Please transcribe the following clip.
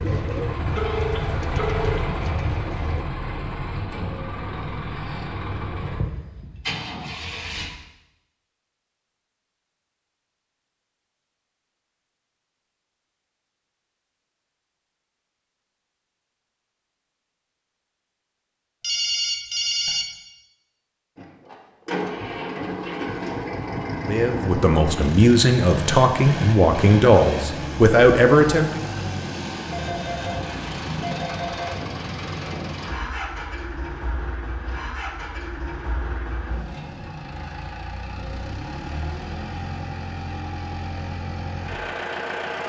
Live with the most amusing of talking and walking dolls without ever attempting.